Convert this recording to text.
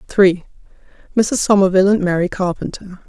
3. Mrs. Somerville and Mary Carpenter.